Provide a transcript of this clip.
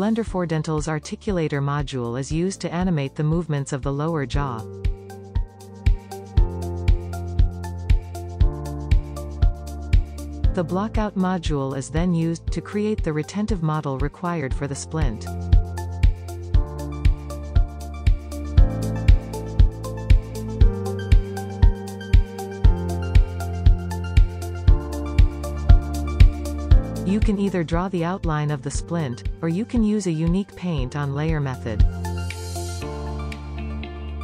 Blender for Dental's articulator module is used to animate the movements of the lower jaw. The blockout module is then used to create the retentive model required for the splint. You can either draw the outline of the splint, or you can use a unique paint on layer method.